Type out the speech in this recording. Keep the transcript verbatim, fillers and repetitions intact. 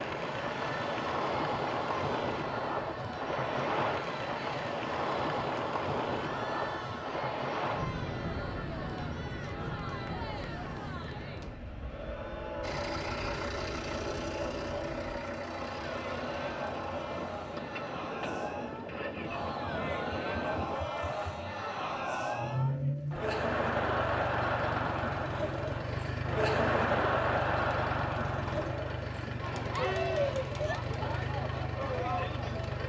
(no speech)